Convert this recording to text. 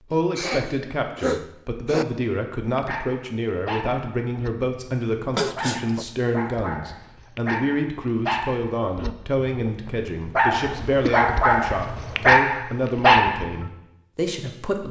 Hull expected capture, but the Belvidera could not approach nearer without bringing her boats under the Constitution's stern guns, and the wearied crews toiled on, towing and kedging, the ships barely out of gunshot, till another morning came. They should have put